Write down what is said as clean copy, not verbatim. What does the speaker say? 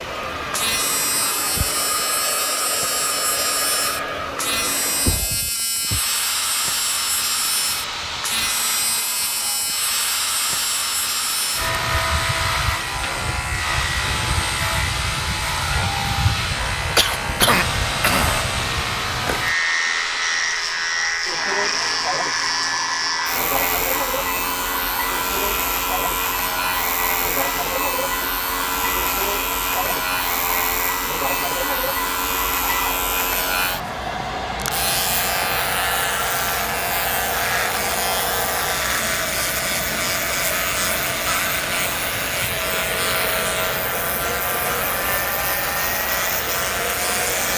(no speech)